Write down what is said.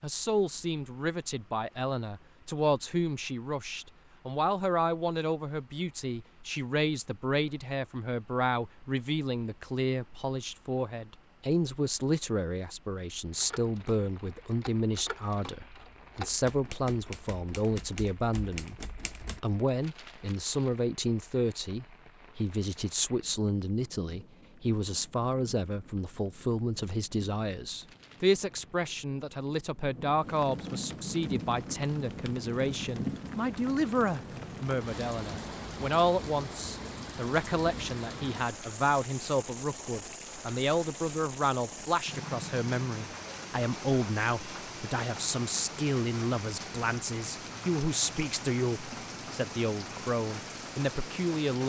Her soul seemed riveted by Eleanor, towards whom she rushed, and while her eye wandered over her beauty, she raised the braided hair from her brow, revealing the clear, polished forehead. Ainsworth's literary aspirations still burned with undiminished ardour, and several plans were formed only to be abandoned. And when, in the summer of 1830, he visited Switzerland and Italy, he was as far as ever from the fulfilment of his desires. Fierce expression that had lit up her dark orbs was succeeded by tender commiseration. "My deliverer!" murmured Eleanor, when all at once the recollection that he had avowed himself of Rookwood, and the elder brother of Ranulph, flashed across her memory. "I am old now, but I have some skill in lovers' glances. You who speaks to you," said the old crone, in the peculiar